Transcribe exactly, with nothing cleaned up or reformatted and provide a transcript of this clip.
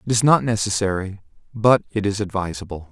It is not necessary, but it is advisable.